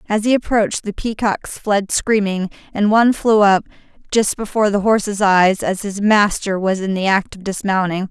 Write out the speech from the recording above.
As he approached, the peacocks fled screaming, and one flew up just before the horse's eyes as his master was in the act of dismounting.